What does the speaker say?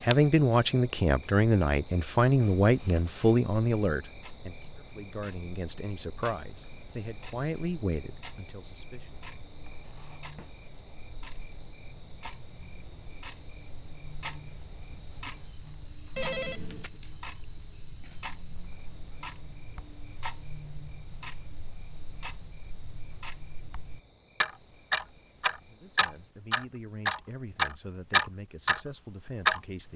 Having been watching the camp during the night and finding the white men fully on the alert and carefully guarding against any surprise, they had quietly waited until suspicion. Immediately arranged everything so that they could make a successful defense in case